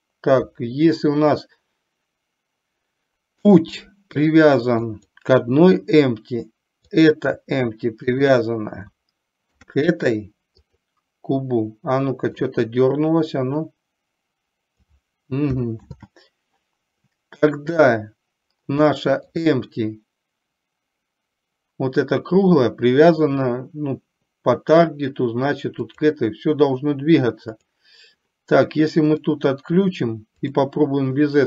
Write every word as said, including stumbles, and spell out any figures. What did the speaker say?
Так, если у нас путь привязан к одной empty, эта empty привязана к этой кубу. А ну-ка, что-то дернулось оно. Угу. Когда наша empty, вот эта круглая, привязана, ну, по таргету, значит, тут к этой все должно двигаться. Так, если мы тут отключим и попробуем без этого.